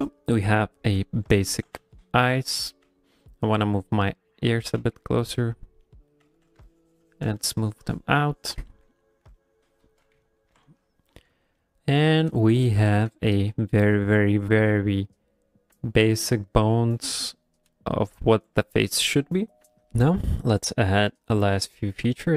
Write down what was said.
We have a basic eyes. I want to move my ears a bit closer and smooth them out. And we have a very basic bones of what the face should be. Now let's add a last few features.